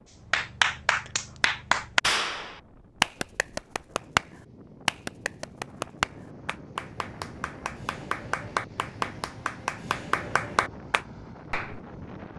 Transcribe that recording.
(no speech)